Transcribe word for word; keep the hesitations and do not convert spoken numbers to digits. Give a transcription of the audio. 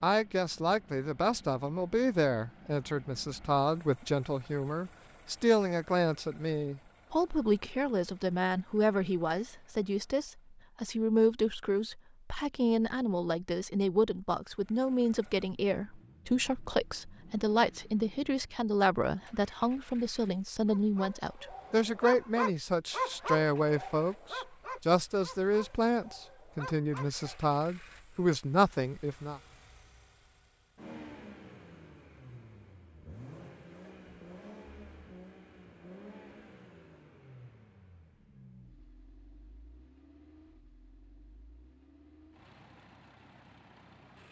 "I guess likely the best of 'em'll be there," answered Missus Todd with gentle humor, stealing a glance at me. "Palpably careless of the man, whoever he was," said Eustace, as he removed the screws, "packing an animal like this in a wooden box with no means of getting air." Two sharp clicks, and the light in the hideous candelabra that hung from the ceiling suddenly went out. "There's a great many such stray-away folks, just as there is plants," continued Missus Todd, who was nothing if not